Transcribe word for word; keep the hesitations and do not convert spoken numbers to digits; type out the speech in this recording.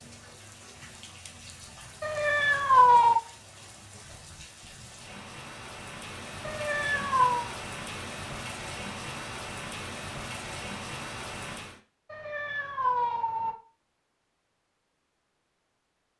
(no speech)